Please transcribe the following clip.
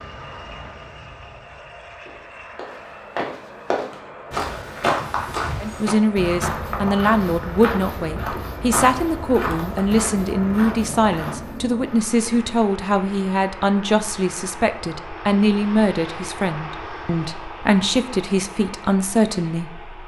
Was in arrears, and the landlord would not wait. He sat in the courtroom and listened in moody silence to the witnesses who told how he had unjustly suspected and nearly murdered his friend, and shifted his feet uncertainly.